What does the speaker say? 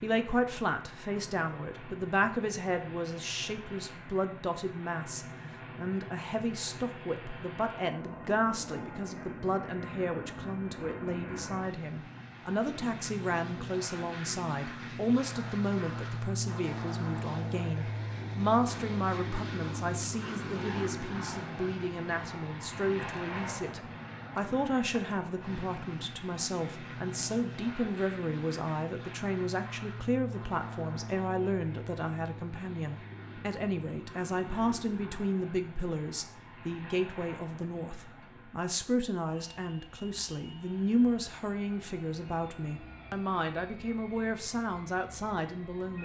He lay quite flat, face downward, but the back of his head was a shapeless, blood-dotted mass, and a heavy stock-whip, the butt-end ghastly because of the blood and hair which clung to it, lay beside him. Another taxi ran close alongside, almost at the moment that the press of vehicles moved on again. Mastering my repugnance, I seized the hideous piece of bleeding anatomy and strove to release it. I thought I should have the compartment to myself, and so deep in reverie was I that the train was actually clear of the platforms ere I learned that I had a companion. At any rate, as I passed in between the big pillars, the Gateway of the North, I scrutinized, and closely, the numerous hurrying figures about me. In my mind I became aware of sounds outside and below me.